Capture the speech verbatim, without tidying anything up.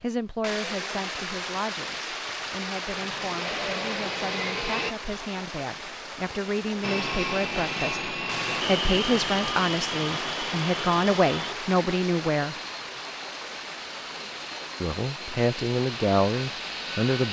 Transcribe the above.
His employer had sent to his lodgings and had been informed that he had suddenly packed up his handbag after reading the newspaper at breakfast, had paid his rent honestly, and had gone away, nobody knew where. Panting in the gallery, under the